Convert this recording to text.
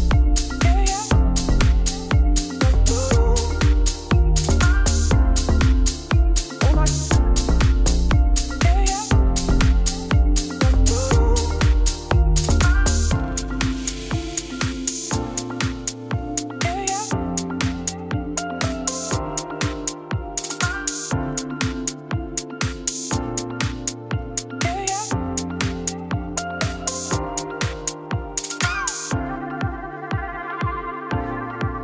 (no speech)